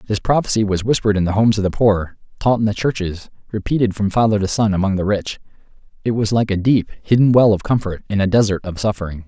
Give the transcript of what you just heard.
This prophecy was whispered in the homes of the poor, taught in the churches, repeated from father to son among the rich. It was like a deep, hidden well of comfort in a desert of suffering.